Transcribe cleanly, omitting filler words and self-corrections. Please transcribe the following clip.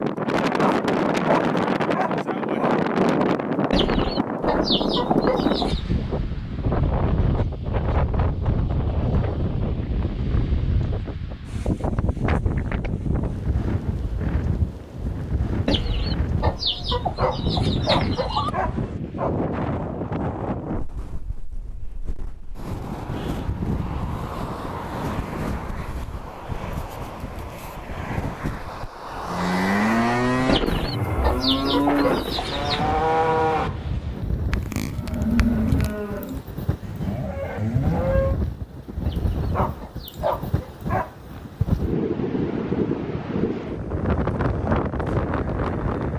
(no speech)